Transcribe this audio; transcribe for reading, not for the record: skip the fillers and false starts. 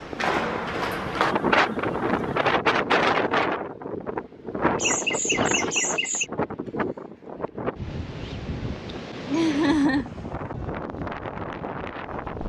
(no speech)